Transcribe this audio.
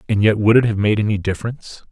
And yet, would it have made any difference?